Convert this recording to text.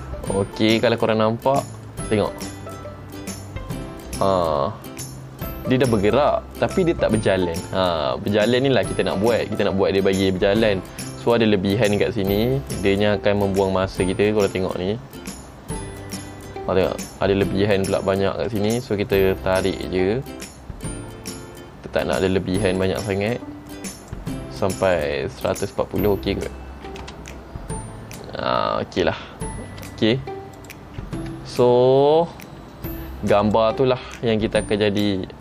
Okey, kalau korang nampak, tengok. Dia dah bergerak tapi dia tak berjalan. Berjalan ni lah kita nak buat. Kita nak buat dia bagi berjalan. So ada lebihan kat sini. Dia akan membuang masa kita. Korang tengok ni. Tengok, ada lebihan pula banyak kat sini. So kita tarik je. Kita tak nak ada lebihan banyak sangat. Sampai 140. Okey kot. Okey lah. Okey. So gambar tu lah yang kita akan jadi